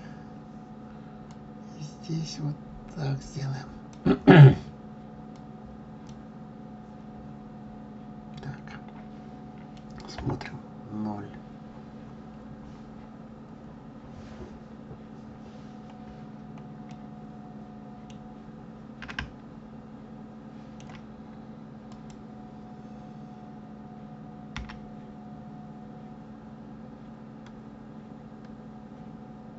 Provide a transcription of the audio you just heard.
И здесь вот так сделаем. Так, смотрим. 0.